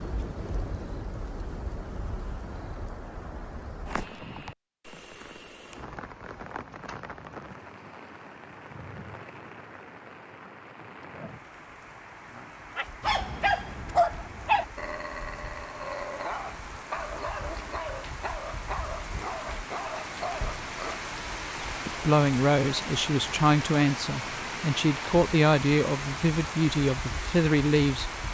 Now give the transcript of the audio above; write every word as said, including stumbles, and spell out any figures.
blowing Rose as she was trying to answer, and she had caught the idea of the vivid beauty of the feathery leaves